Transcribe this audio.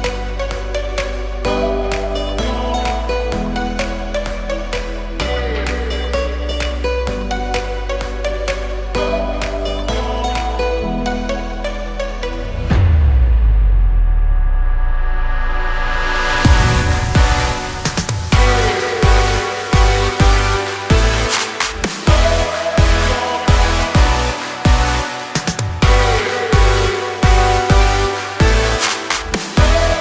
(no speech)